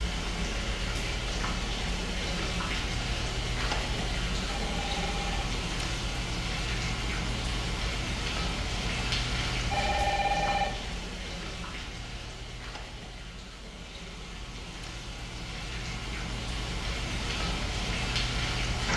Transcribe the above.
(no speech)